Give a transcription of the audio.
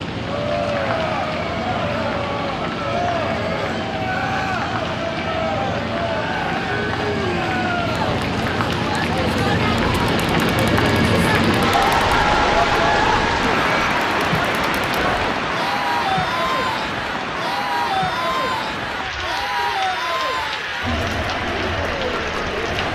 (no speech)